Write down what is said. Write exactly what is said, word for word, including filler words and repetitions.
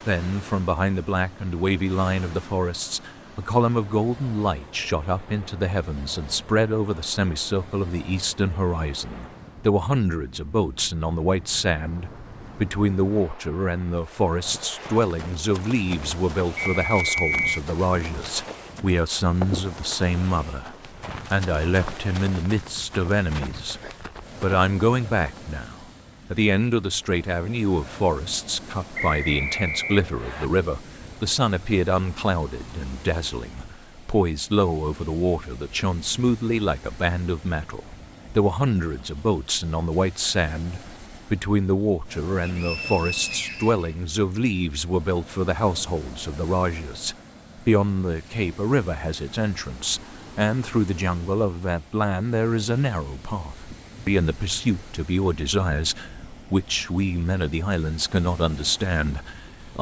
Then, from behind the black and wavy line of the forests, a column of golden light shot up into the heavens and spread over the semicircle of the eastern horizon. There were hundreds of boats, and on the white sand, between the water and the forests, dwellings of leaves were built for the households of the Rajas. We are sons of the same mother, and I left him in the midst of enemies. But I'm going back now. At the end of the straight avenue of forests cut by the intense glitter of the river, the sun appeared unclouded and dazzling, poised low over the water that shone smoothly like a band of metal. There were hundreds of boats, and on the white sand, between the water and the forests, dwellings of leaves were built for the households of the Rajas. Beyond the cape a river has its entrance, and through the jungle of that land there is a narrow path. In the pursuit of your desires, which we men of the islands cannot understand,